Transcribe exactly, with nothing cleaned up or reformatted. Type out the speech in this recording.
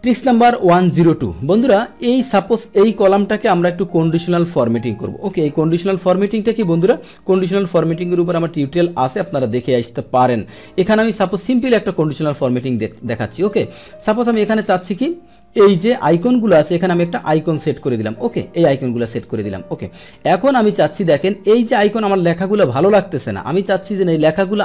Tricks number one zero two বন্ধুরা, এই suppose এই কলামটাকে আমরা একটু কন্ডিশনাল ফরম্যাটিং করব। ওকে, এই কন্ডিশনাল ফরম্যাটিংটা কি বন্ধুরা? কন্ডিশনাল ফরম্যাটিংয়ের উপর আমার টিউটোরিয়াল আছে, আপনারা দেখে আসতে পারেন। এখানে আমি সাপোজ সিম্পল একটা কন্ডিশনাল ফরম্যাটিং দেখাচ্ছি। ওকে, সাপোজ আমি এখানে চাচ্ছি কি এই যে আইকনগুলো আছে এখানে আমি একটা আইকন সেট করে দিলাম। ওকে, এই আইকনগুলো সেট করে দিলাম। ওকে, এখন আমি চাচ্ছি দেখেন এই যে আইকন আমার লেখাগুলো ভালো লাগতেছে না, আমি চাচ্ছি যে এই লেখাগুলো